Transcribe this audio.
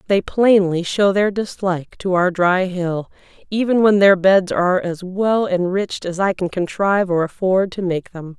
They plainly show their dislike to our dry hill, even when their beds are as well enriched as I can contrive or afford to make them.